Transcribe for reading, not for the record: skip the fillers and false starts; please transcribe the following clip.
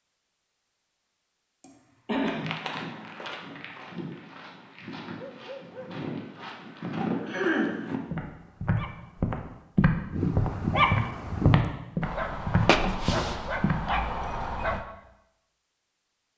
(no speech)